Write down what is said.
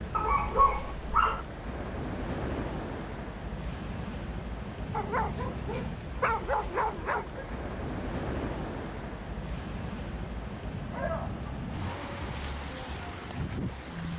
(no speech)